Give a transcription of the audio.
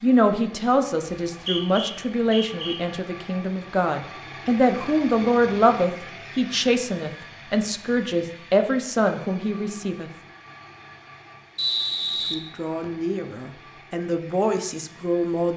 He tells us it is through much tribulation we enter the kingdom of God, and that whom the Lord loveth he chasteneth, and scourgeth every son whom he receiveth. To draw nearer, and the voices grow more